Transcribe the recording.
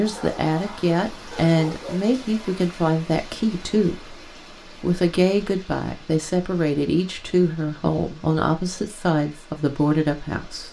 Here's the attic yet, and maybe we can find that key too. With a gay goodbye, they separated, each to her home on opposite sides of the boarded-up house.